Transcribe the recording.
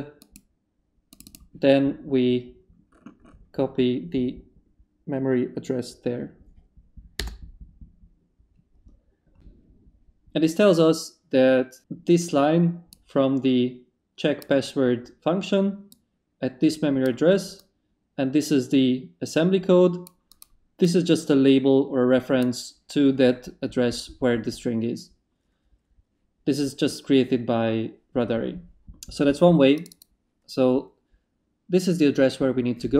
then we copy the memory address there. And this tells us that this line from the check password function at this memory address, and this is the assembly code. This is just a label or a reference to that address where the string is. This is just created by Radari. So that's one way. So this is the address where we need to go.